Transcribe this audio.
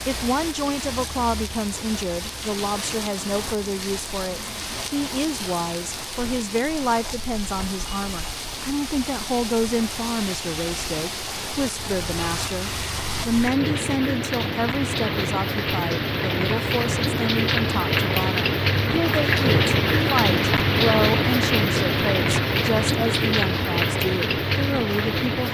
If one joint of a claw becomes injured, the lobster has no further use for it. He is wise, for his very life depends on his armor. I don't think that hole goes in far, Mr. Raysteak, whispered the master. The men descended till every step is occupied, the little force extending from top to bottom. Here they eat, fight, grow, and change their coats, just as the young crabs do. Thoroughly the people